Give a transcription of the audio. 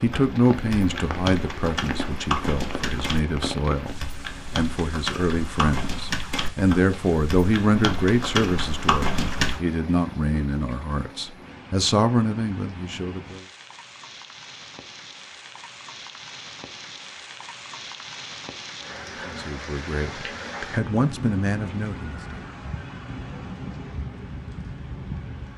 He took no pains to hide the preference which he felt for his native soil and for his early friends, and therefore, though he rendered great services to our country, he did not reign in our hearts. As sovereign of England, he showed a great... were great. Had once been a man of note in the state.